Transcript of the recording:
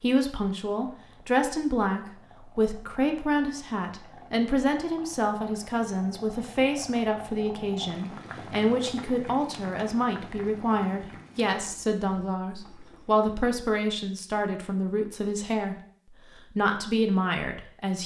He was punctual, dressed in black, with crape round his hat, and presented himself at his cousin's with a face made up for the occasion, and which he could alter as might be required. "Yes," said Danglars, while the perspiration started from the roots of his hair. "Not to be admired, as